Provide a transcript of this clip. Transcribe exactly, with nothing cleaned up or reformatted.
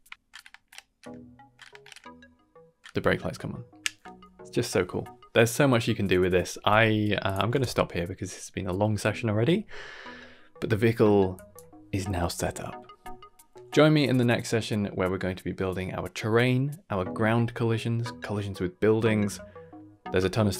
The brake lights come on. It's just so cool. There's so much you can do with this. I, uh, I'm going to stop here because it's been a long session already, but the vehicle is now set up. Join me in the next session where we're going to be building our terrain, our ground collisions, collisions with buildings. There's a ton of stuff